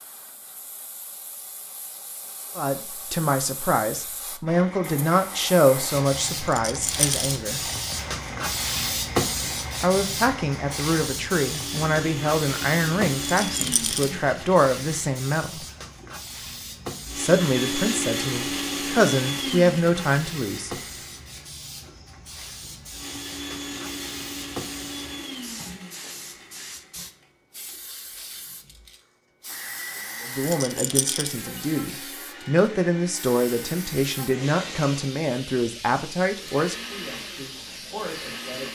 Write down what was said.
But, to my surprise, my uncle did not show so much surprise as anger. I was hacking at the root of a tree when I beheld an iron ring fastened to a trapdoor of the same metal. Suddenly the prince said to me, "Cousin, we have no time to lose." The woman against her sense of duty. Note that in this story the temptation did not come to man through his appetite or his curiosity or his